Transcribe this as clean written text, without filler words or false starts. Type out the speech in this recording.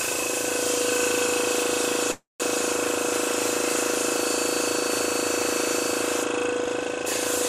(no speech)